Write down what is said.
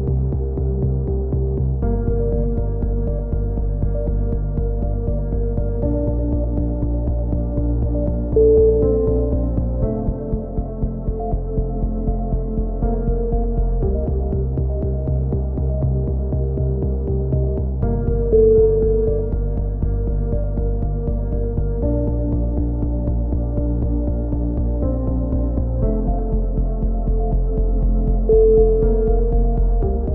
(no speech)